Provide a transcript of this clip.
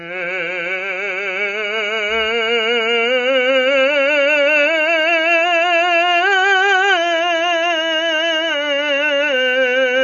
(no speech)